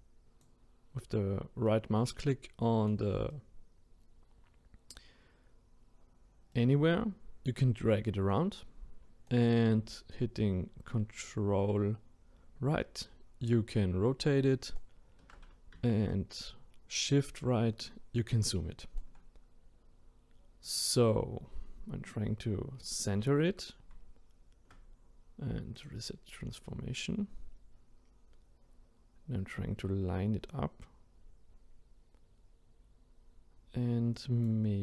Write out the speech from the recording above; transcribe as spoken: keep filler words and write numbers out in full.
with the right mouse click on the anywhere, you can drag it around, and hitting Control right, you can rotate it, and Shift right, you can zoom it. So I'm trying to center it and reset transformation. And I'm trying to line it up and maybe